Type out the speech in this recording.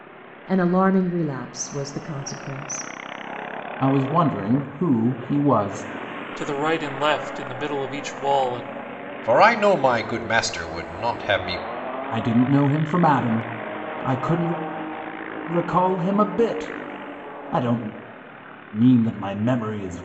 An alarming relapse was the consequence. I was wondering who he was. To the right and left, in the middle of each wall, and... For I know my good master would not have me... I didn't know him from Adam. I couldn't recall him a bit. I don't mean that my memory is